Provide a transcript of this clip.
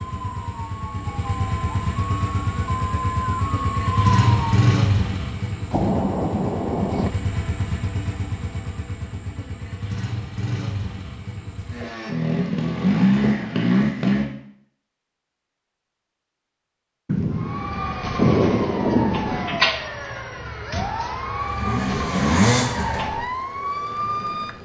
(no speech)